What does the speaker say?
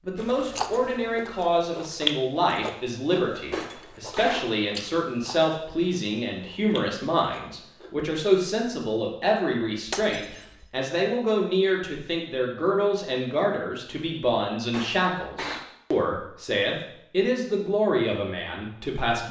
But the most ordinary cause of a single life is liberty, especially in certain self pleasing and humorous minds, which are so sensible of every restraint, as they will go near to think their girdles and garters to be bonds and shackles. Moore saith, it is the glory of a man to pass